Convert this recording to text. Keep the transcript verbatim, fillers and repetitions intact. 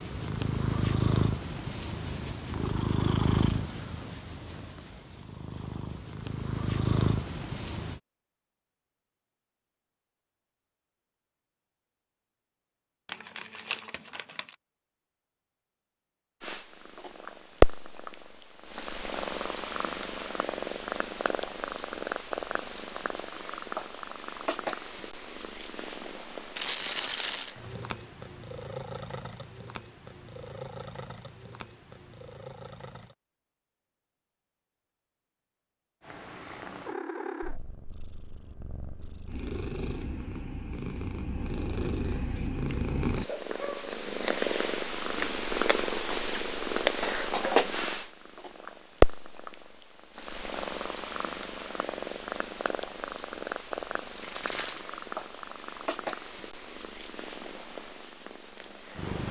(no speech)